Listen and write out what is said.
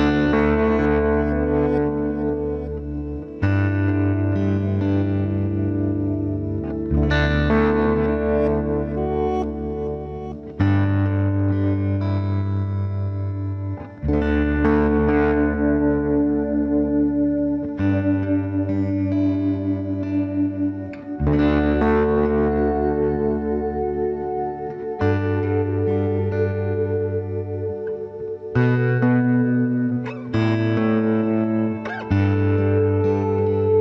(no speech)